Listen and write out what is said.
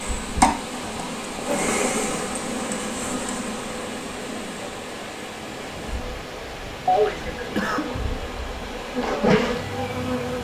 (no speech)